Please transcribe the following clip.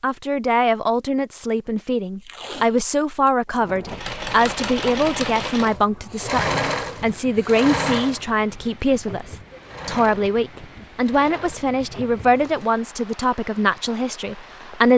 After a day of alternate sleep and feeding, I was so far recovered as to be able to get from my bunk to the scout and see the green seas trying to keep pace with us, terribly weak. And when it was finished he reverted at once to the topic of natural history, and